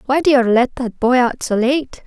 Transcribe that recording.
Why do you let that boy out so late?